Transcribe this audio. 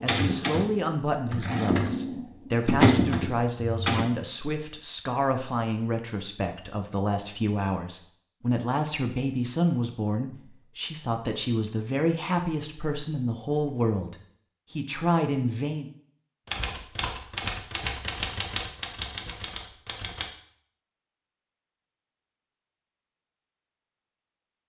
As he slowly unbuttoned his gloves, there passed through Trysdale's mind a swift, scarifying retrospect of the last few hours. When at last her baby son was born, she thought that she was the very happiest person in the whole world. He tried in vain.